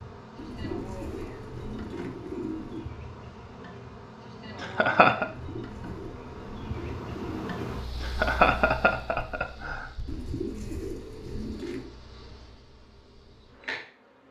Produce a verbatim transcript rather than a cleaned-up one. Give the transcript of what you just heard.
(no speech)